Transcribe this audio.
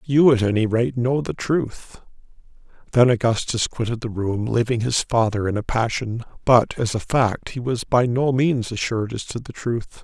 You at any rate know the truth." Then Augustus quitted the room, leaving his father in a passion, but as a fact he was by no means assured as to the truth.